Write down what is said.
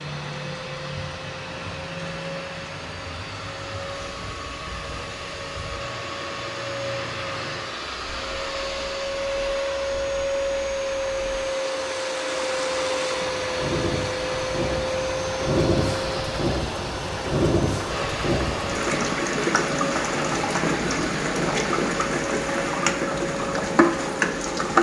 (no speech)